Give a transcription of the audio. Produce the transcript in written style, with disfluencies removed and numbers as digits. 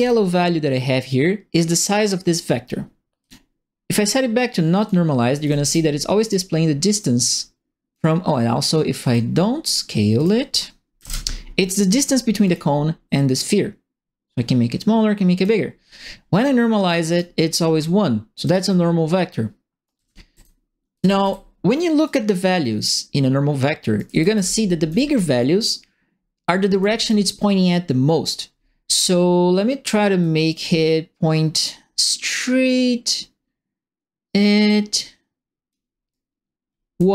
yellow value that I have here is the size of this vector. If I set it back to not normalized, you're going to see that it's always displaying the distance from, and also if I don't scale it, it's the distance between the cone and the sphere. So I can make it smaller, I can make it bigger. When I normalize it, it's always 1. So that's a normal vector. Now, when you look at the values in a normal vector, you're going to see that the bigger values are the direction it's pointing at the most. So let me try to make it point straight at